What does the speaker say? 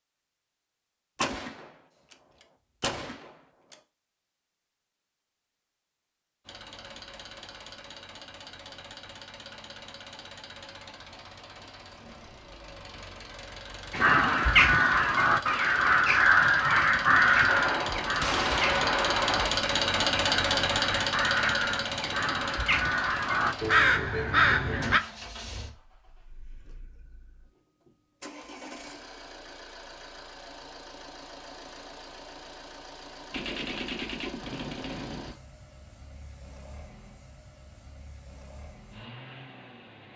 (no speech)